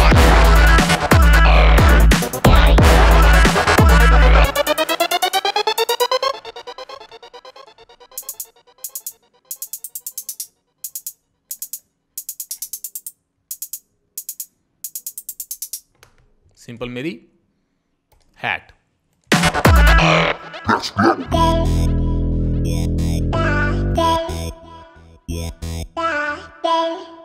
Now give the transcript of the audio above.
Simple मेरी hat.